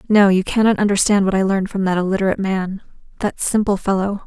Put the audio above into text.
No, you cannot understand what I learned from that illiterate man, that simple fellow.